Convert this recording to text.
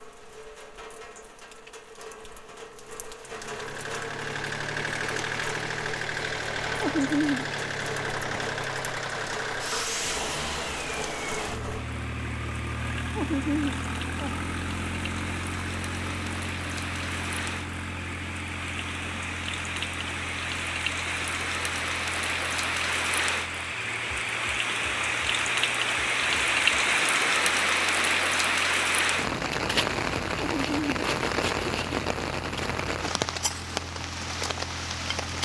(no speech)